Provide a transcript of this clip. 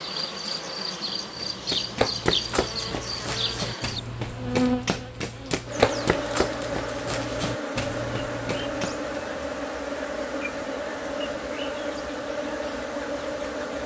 (no speech)